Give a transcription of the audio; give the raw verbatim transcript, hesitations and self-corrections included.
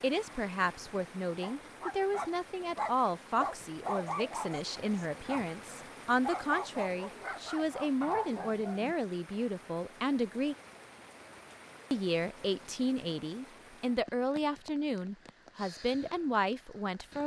It is perhaps worth noting that there was nothing at all foxy or vixenish in her appearance. On the contrary, she was a more than ordinarily beautiful and a Greek. The year eighteen eighty, in the early afternoon, husband and wife went for